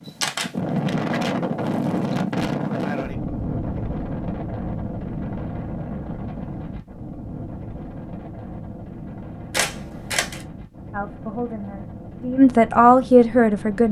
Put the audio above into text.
Vai, Ronnie. Behold in her, deemed that all he had heard of her goodness